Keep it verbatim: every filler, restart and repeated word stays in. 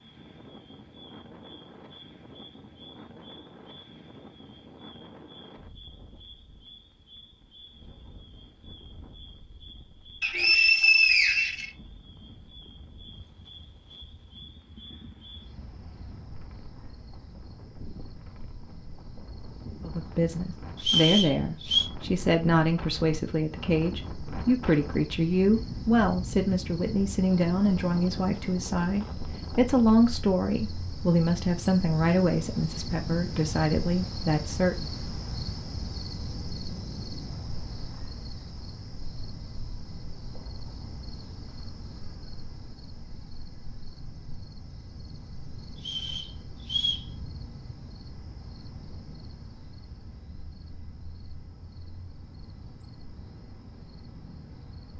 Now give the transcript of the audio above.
Public business. There, there, she said, nodding persuasively at the cage. You pretty creature, you. Well, said Mister Whitney, sitting down and drawing his wife to his side, it's a long story. Well, he must have something right away, said Missus Pepper, decidedly. That's certain.